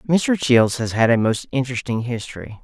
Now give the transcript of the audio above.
Mr. Childs has had a most interesting history.